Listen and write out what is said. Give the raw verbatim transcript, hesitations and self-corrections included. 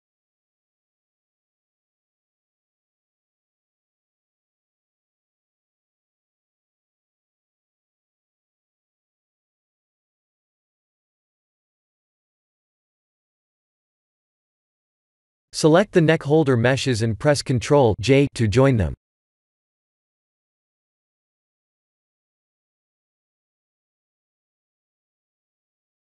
Select the neck holder meshes and press control J to join them.